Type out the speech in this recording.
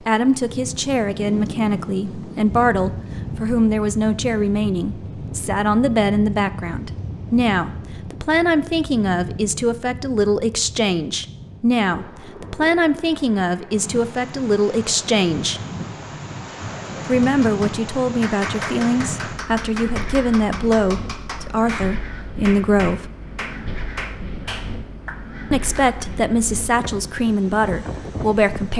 Adam took his chair again mechanically, and Bartle, for whom there was no chair remaining, sat on the bed in the background. Now, the plan I'm thinking of is to effect a little exchange. Remember what you told me about your feelings after you had given that blow to Arthur in the grove. Expect that Mrs. Satchel's cream and butter will bear comparison